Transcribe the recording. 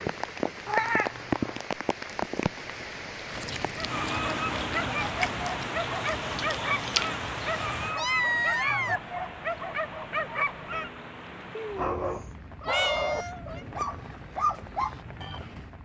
(no speech)